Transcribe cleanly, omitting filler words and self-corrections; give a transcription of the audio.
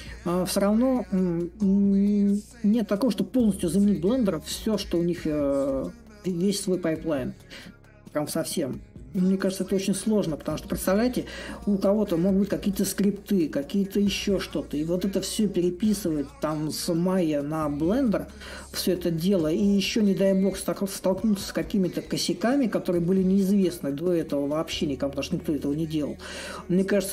все равно нет такого, что полностью заменить Blender все, что у них, весь свой пайплайн. Прям совсем. Мне кажется, это очень сложно, потому что, представляете, у кого-то могут быть какие-то скрипты, какие-то еще что-то, и вот это все переписывать там с Maya на Blender, все это дело, и еще, не дай бог, столкнуться с какими-то косяками, которые были неизвестны до этого вообще никому, потому что никто этого не делал. Мне кажется,